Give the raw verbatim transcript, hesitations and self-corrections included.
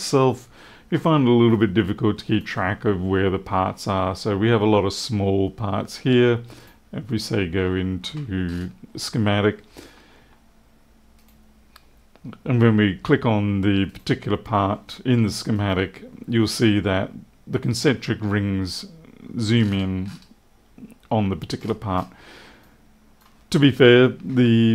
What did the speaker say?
itself, we find it a little bit difficult to keep track of where the parts are. So we have a lot of small parts here. If we say go into schematic, and when we click on the particular part in the schematic, you'll see that the concentric rings zoom in on the particular part. To be fair, the